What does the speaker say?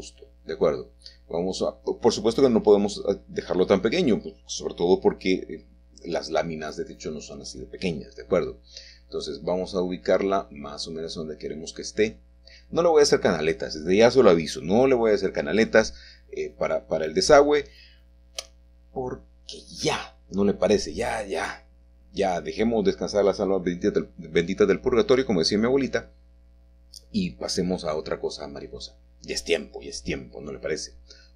Listo, de acuerdo. Por supuesto que no podemos dejarlo tan pequeño, pues, sobre todo porque las láminas de techo no son así de pequeñas, ¿de acuerdo? Entonces vamos a ubicarla más o menos donde queremos que esté. No le voy a hacer canaletas, desde ya se lo aviso, no le voy a hacer canaletas para el desagüe, porque ya, ¿no le parece? Ya, dejemos descansar las almas benditas del purgatorio, como decía mi abuelita, y pasemos a otra cosa mariposa. Ya es tiempo, ¿no le parece?